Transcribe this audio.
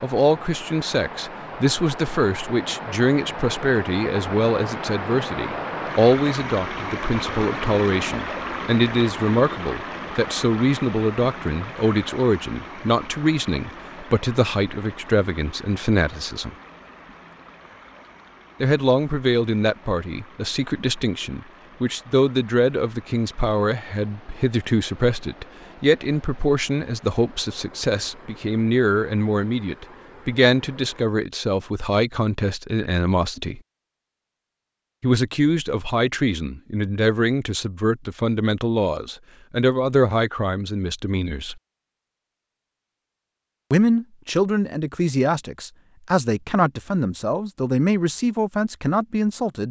Of all Christian sects, this was the first which, during its prosperity as well as its adversity, always adopted the principle of toleration, and it is remarkable that so reasonable a doctrine owed its origin, not to reasoning, but to the height of extravagance and fanaticism. There had long prevailed in that party a secret distinction, which, though the dread of the king's power had hitherto suppressed it, yet in proportion as the hopes of success became nearer and more immediate, began to discover itself with high contest and animosity. He was accused of high treason in endeavoring to subvert the fundamental laws, and of other high crimes and misdemeanors. Women, children, and ecclesiastics, as they cannot defend themselves, though they may receive offense, cannot be insulted,